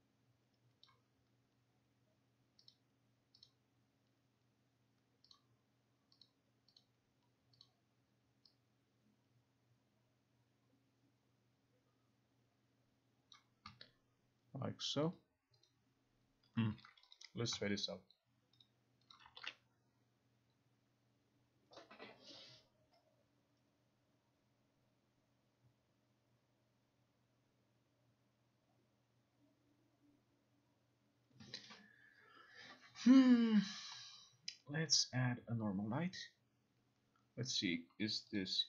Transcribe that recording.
Like so. Let's try this out. Let's add a normal light. Let's see, is this